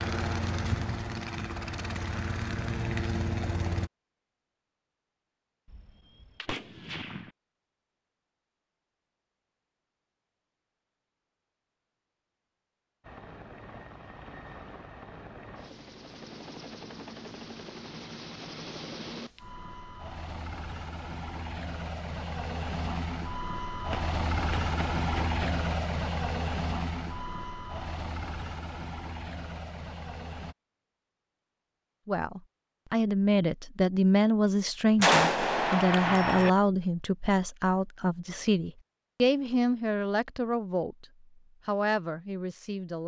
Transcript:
Well, I admitted that the man was a stranger and that I had allowed him to pass out of the city. I gave him her electoral vote. However, he received a